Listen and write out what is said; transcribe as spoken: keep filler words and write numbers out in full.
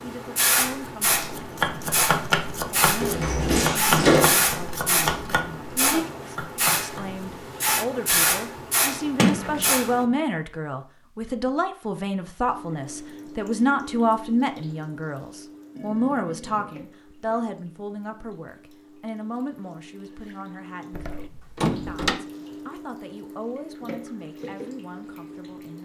exclaimed older people. She seemed an especially well-mannered girl, with a delightful vein of thoughtfulness that was not too often met in young girls. While Nora was talking, Belle had been folding up her work, and in a moment more she was putting on her hat and coat. Besides, I thought that you always wanted to make everyone comfortable in